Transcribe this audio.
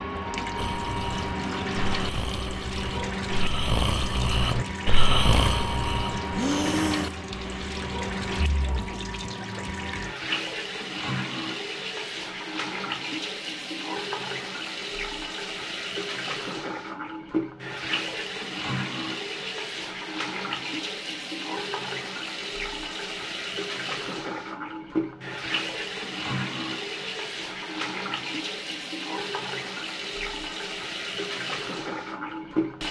(no speech)